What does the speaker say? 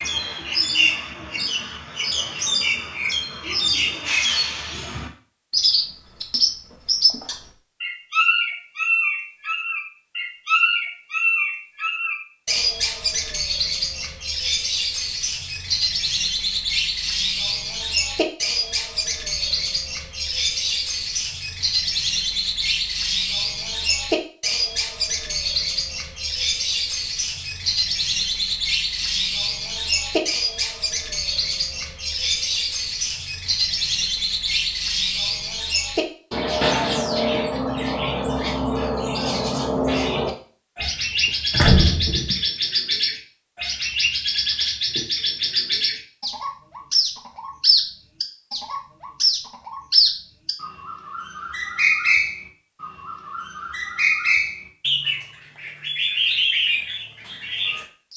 (no speech)